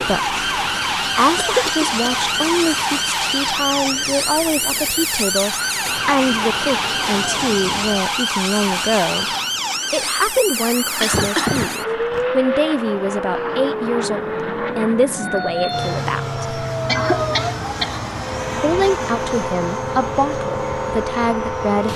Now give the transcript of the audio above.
But as the Huckers watched only Pete's tea time were always at the tea table, and the cake and tea were eaten long ago, it happened one Christmas Eve, when Davy was about 8 years old, and this is the way it came about. Holding out to him a bottle with a tag that read,